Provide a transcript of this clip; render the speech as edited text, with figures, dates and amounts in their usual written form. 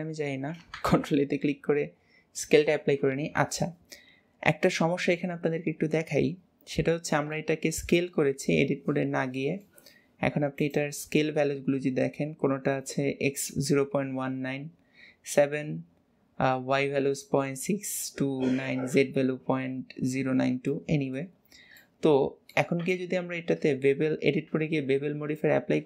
আমি জানি না, কন্ট্রোল এতে ক্লিক করে স্কেলটা অ্যাপ্লাই করে নিই। আচ্ছা, একটা সমস্যা এখানে আপনাদেরকে একটু দেখাই, সেটা হচ্ছে আমরা এটাকে স্কেল করেছি এডিট মোডে না গিয়ে। এখন আপনি এটার স্কেল ভ্যালুগুলো যদি দেখেন, কোনোটা আছে x 0.19, 7, y values 0.629, z value 0.092, anyway. তো এখন গিয়ে যদি আমরা এটাতে বেবেল এডিট করে গিয়ে বেবেল মডিফায়ার অ্যাপ্লাই